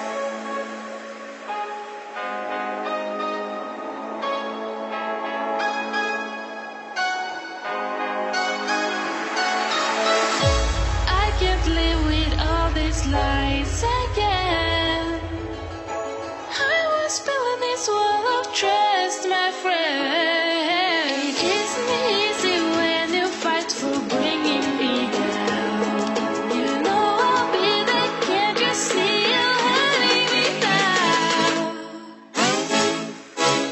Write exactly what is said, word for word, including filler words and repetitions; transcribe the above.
Lights again. I was building this wall of trust, my friend. It isn't easy when you fight for bringing me down. You know I'll be there, can't you see you letting me down?